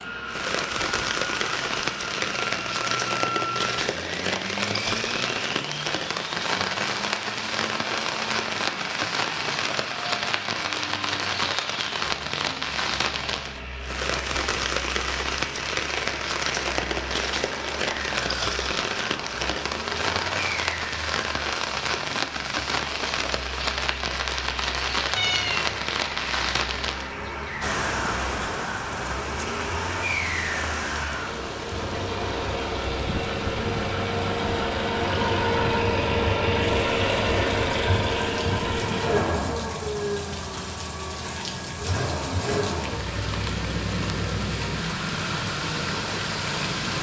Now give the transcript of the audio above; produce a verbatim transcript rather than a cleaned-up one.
(no speech)